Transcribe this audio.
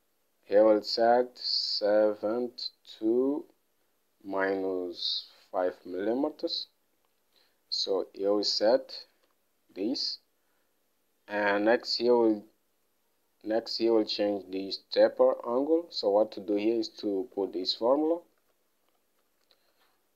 Here we'll set 72 minus 5 millimeters. So here we set this, and next here we'll change this taper angle. So what to do here is to put this formula.